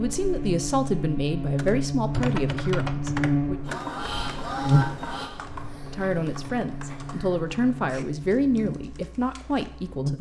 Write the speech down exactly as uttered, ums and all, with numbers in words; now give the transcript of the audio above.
It would seem that the assault had been made by a very small party of the Hurons, which tired on its friends, until the return fire was very nearly, if not quite, equal to